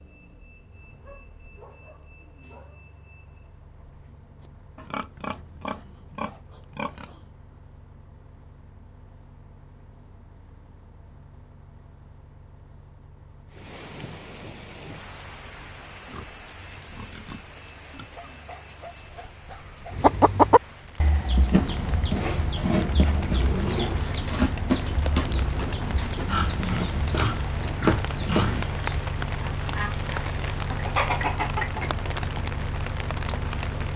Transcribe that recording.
(no speech)